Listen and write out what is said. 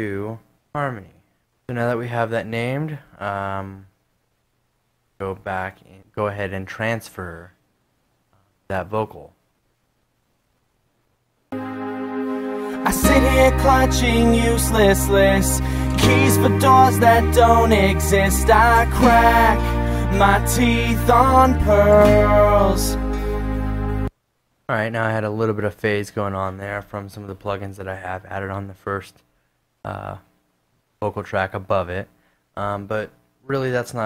to Harmony. So now that we have that named, go back and go ahead and transfer that vocal. I sit here clutching useless lists, keys for doors that don't exist. I crack my teeth on pearls. Alright, now I had a little bit of phase going on there from some of the plugins that I have added on the first vocal track above it. But really that's not